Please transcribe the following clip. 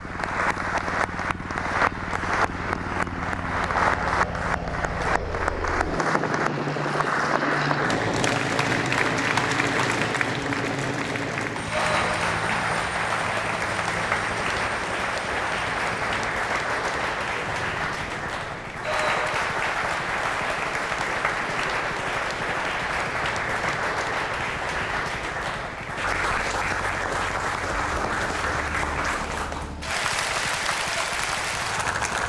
(no speech)